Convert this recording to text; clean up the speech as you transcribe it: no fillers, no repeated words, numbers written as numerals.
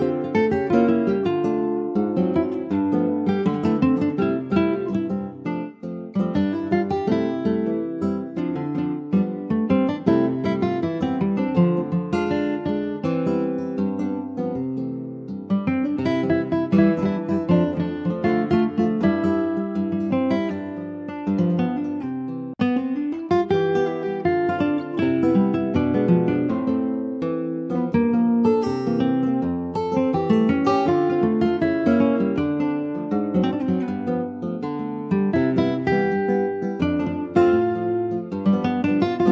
(no speech)